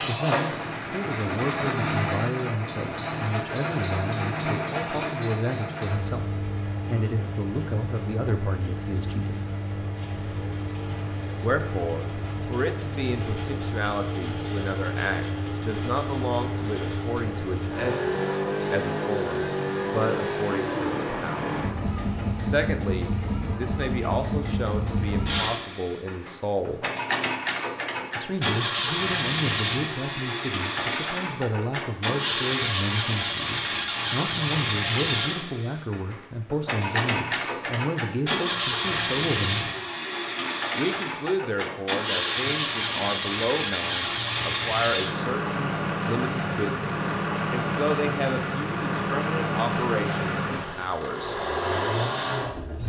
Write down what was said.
It was a worthless environment himself, in which everyone must take all possible advantage for himself, and it is the lookout of the other party if he is cheated. Wherefore, for it to be in potentiality to another act does not belong to it according to its essence as a form, but according to its power. Secondly, this may be also shown to be impossible in the soul. Stranger, visiting any of the great Japanese cities is surprised by the lack of large stores and manufacturers, and often wonders where the beautiful lacquer work and porcelains are made, and where the gay silks and fruits are woven. We conclude, therefore, that things which are below man acquire a certain limited goodness, and so they have a few determinate operations and powers.